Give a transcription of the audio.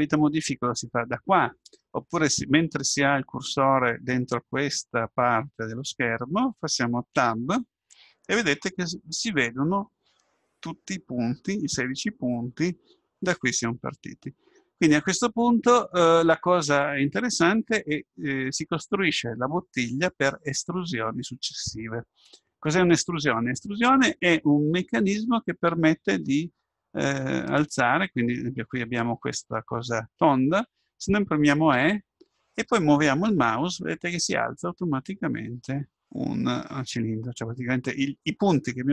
modifica lo si fa da qua, oppure mentre si ha il cursore dentro questa parte dello schermo, passiamo Tab e vedete che si vedono tutti i punti, i 16 punti da cui siamo partiti. Quindi a questo punto la cosa interessante è che si costruisce la bottiglia per estrusioni successive. Cos'è un'estrusione? L'estrusione è un meccanismo che permette di alzare, quindi qui abbiamo questa cosa tonda, se noi premiamo E e poi muoviamo il mouse, vedete che si alza automaticamente un cilindro, cioè praticamente i punti che abbiamo